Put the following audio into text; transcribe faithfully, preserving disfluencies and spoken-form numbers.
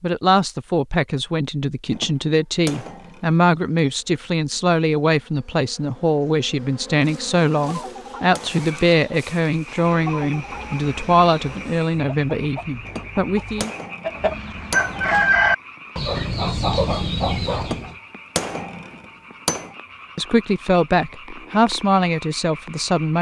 But at last the four packers went into the kitchen to their tea, and Margaret moved stiffly and slowly away from the place in the hall where she had been standing so long, out through the bare, echoing drawing room into the twilight of an early November evening. But with you... As quickly fell back, half smiling at herself for the sudden moment